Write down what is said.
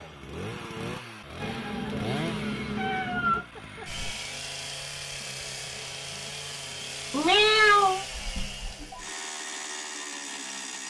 Meow.